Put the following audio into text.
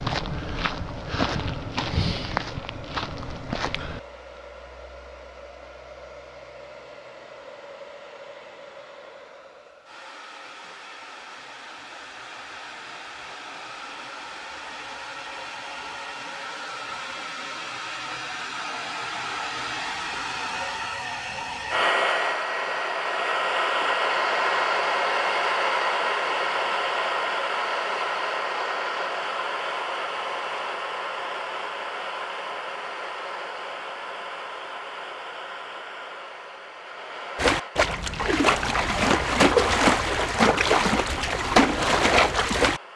(no speech)